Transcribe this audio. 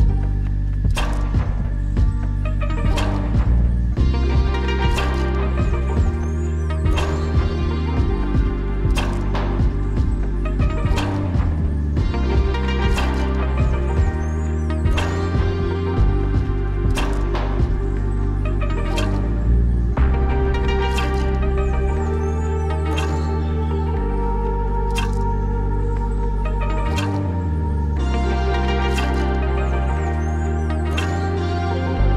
(no speech)